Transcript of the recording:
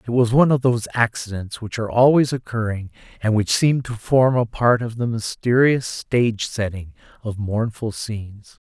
It was one of those accidents which are always occurring and which seem to form a part of the mysterious stage setting of mournful scenes.